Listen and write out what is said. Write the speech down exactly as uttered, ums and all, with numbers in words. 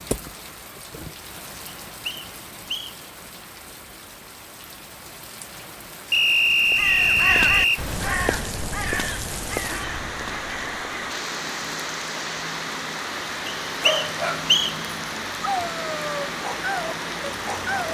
(no speech)